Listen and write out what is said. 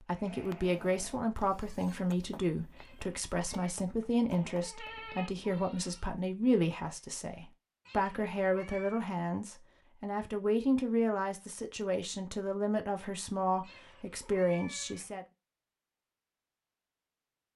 I think it would be a graceful and proper thing for me to do, to express my sympathy and interest, and to hear what Mrs. Putney really has to say. Back her hair with her little hands, and after waiting to realize the situation to the limit of her small experience, she said,